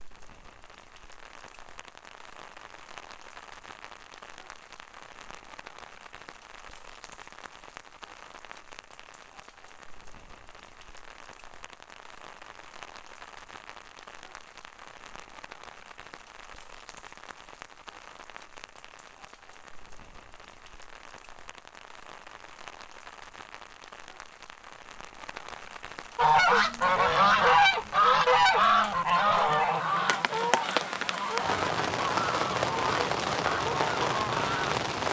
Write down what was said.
(no speech)